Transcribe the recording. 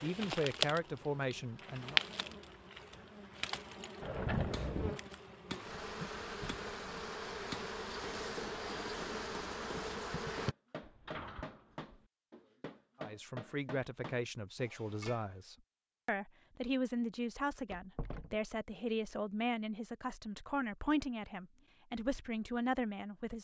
Even for character formation and from free gratification of sexual desires. That he was in the Jew's house again. There sat the hideous old man in his accustomed corner, pointing at him, and whispering to another man with his